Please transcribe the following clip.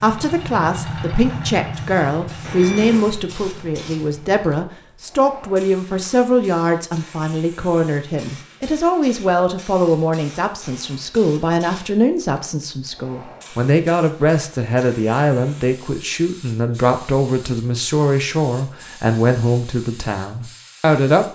After the class, the pink-checked girl, whose name most appropriately was Deborah, stalked William for several yards and finally cornered him. It is always well to follow a morning's absence from school by an afternoon's absence from school. When they got abreast ahead of the island, they quit shooting and dropped over to the Missouri shore and went home to the town. Crowded up